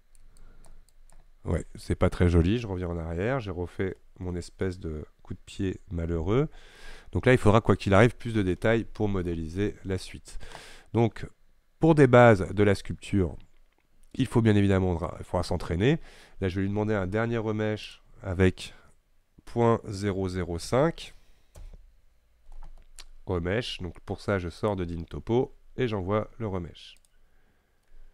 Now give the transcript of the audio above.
Ouais, c'est pas très joli, je reviens en arrière, j'ai refait mon espèce de coup de pied malheureux. Donc là, il faudra, quoi qu'il arrive, plus de détails pour modéliser la suite. Donc, pour des bases de la sculpture, il faut bien évidemment, il faudra s'entraîner. Là, je vais lui demander un dernier remèche avec 0.005. Remèche, donc pour ça, je sors de DIN Topo et j'envoie le remèche.